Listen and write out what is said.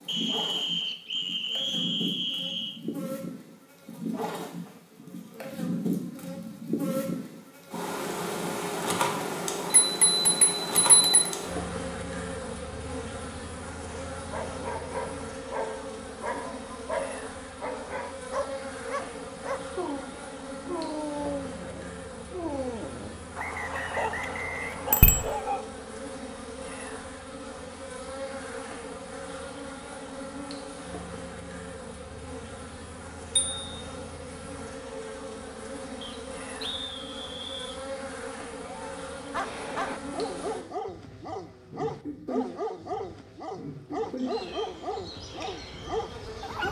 (no speech)